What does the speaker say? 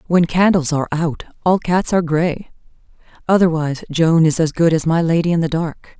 When candles are out, all cats are grey. Otherwise, Joan is as good as my lady in the dark.